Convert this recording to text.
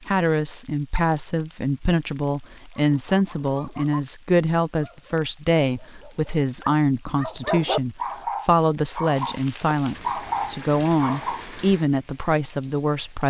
Hatteras, impassive, impenetrable, insensible, in as good health as the first day, with his iron constitution, followed the sledge in silence, to go on, even at the price of the worst